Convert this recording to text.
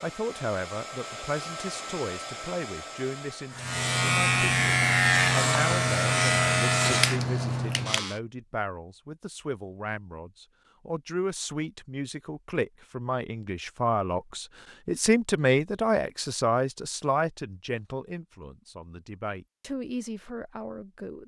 I thought, however, that the pleasantest toys to play with during this interview were my pistols, and now and then when I listlessly visited my loaded barrels with the swivel ramrods, or drew a sweet musical click from my English firelocks, it seemed to me that I exercised a slight and gentle influence on the debate. Too easy for our good.